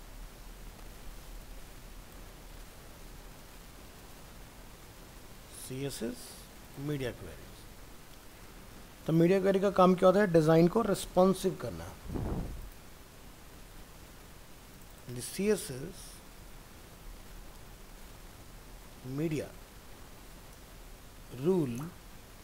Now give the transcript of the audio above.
CSS media queries. तो media query का काम क्या होता है? डिज़ाइन को रिस्पॉन्सिव करना। CSS media rule